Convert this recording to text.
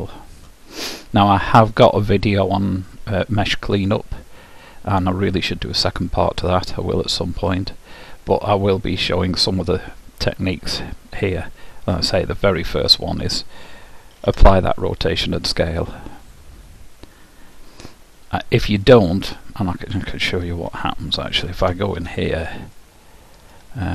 Now I have got a video on mesh cleanup, and I really should do a second part to that. I will at some point, but I will be showing some of the techniques here. Like I say, the very first one is apply that rotation and scale. If you don't, and I can show you what happens actually, if I go in here